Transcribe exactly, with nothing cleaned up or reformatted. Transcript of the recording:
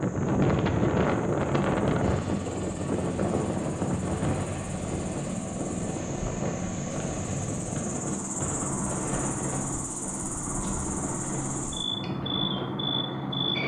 (no speech)